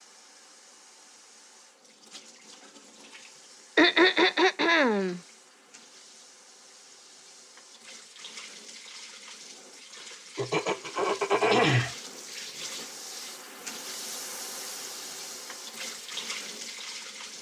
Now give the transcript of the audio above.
(no speech)